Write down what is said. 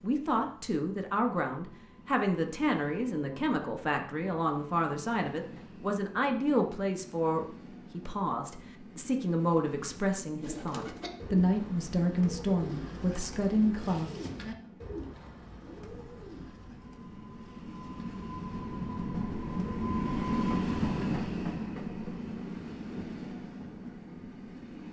We thought, too, that our ground, having the tanneries and the chemical factory along the farther side of it, was an ideal place for... He paused, seeking a mode of expressing his thought. The night was dark and stormy, with scudding clouds.